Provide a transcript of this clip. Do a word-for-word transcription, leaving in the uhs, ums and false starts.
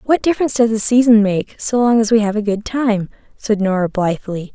"What difference does the season make, so long as we have a good time?" said Nora blithely.